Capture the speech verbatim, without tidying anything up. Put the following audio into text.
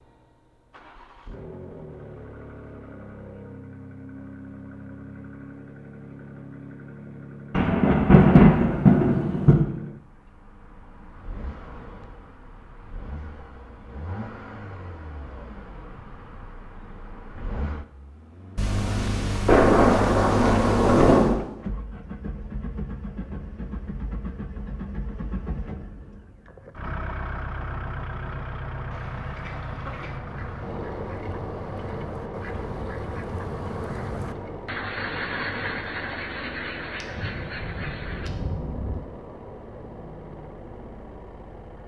(no speech)